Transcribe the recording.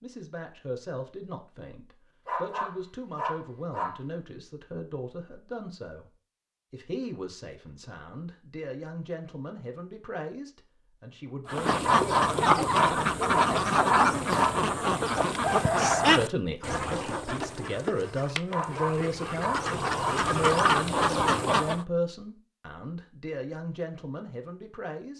Mrs. Batch herself did not faint, but she was too much overwhelmed to notice that her daughter had done so. If he was safe and sound, dear young gentleman, heaven be praised, and she would certainly piece together a dozen of various accounts of one person, and dear young gentleman, heaven be praised.